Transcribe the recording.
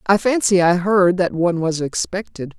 I fancy I heard that one was expected.